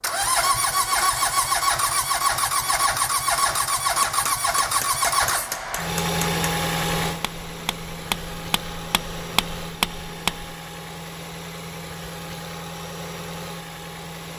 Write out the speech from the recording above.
(no speech)